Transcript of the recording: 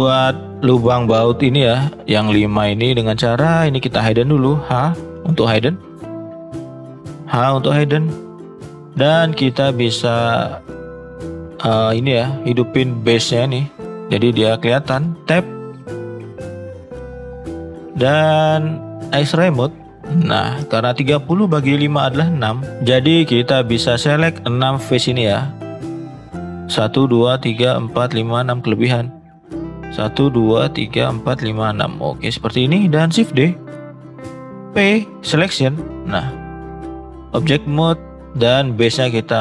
Buat lubang baut ini ya, yang 5 ini dengan cara ini kita hidden dulu. H untuk hidden. Dan kita bisa ini ya, hidupin base-nya nih. Jadi dia kelihatan. Tap. Dan X remote. Nah, karena 30 bagi 5 adalah 6. Jadi kita bisa select 6 face ini ya. 1, 2, 3, 4, 5, 6 kelebihan. 1, 2, 3, 4, 5, 6. Oke, seperti ini. Dan shift D. P, selection. Nah, object mode dan base nya kita